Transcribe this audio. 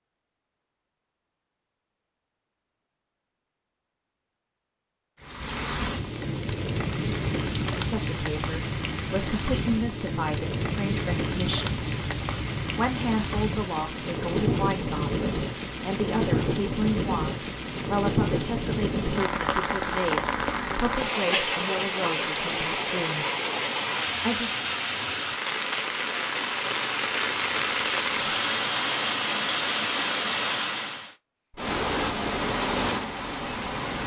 Paper was completely mystified at the strange recognition. One hand holds aloft a golden wine goblet, and the other a tapering wand, while upon the tessellated paper before the vase purple grapes and yellow roses had been strewn.